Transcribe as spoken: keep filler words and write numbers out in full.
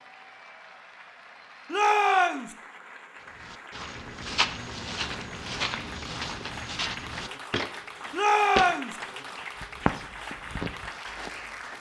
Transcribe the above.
Loose!